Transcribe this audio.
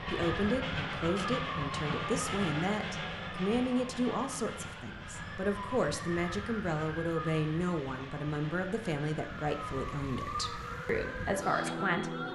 He opened it and closed it and turned it this way and that, commanding it to do all sorts of things. But of course, the magic umbrella would obey no one but a member of the family that rightfully owned it. As far as it went,